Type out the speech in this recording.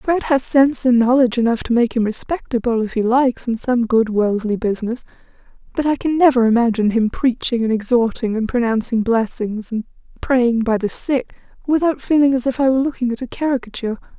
Fred has sense and knowledge enough to make him respectable if he likes in some good worldly business, but I can never imagine him preaching and exhorting and pronouncing blessings and praying by the sick without feeling as if I were looking at a caricature.